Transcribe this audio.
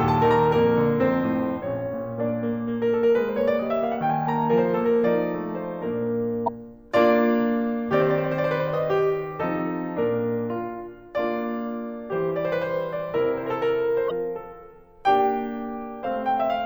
(no speech)